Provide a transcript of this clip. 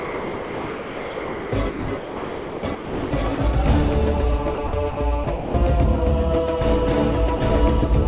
(no speech)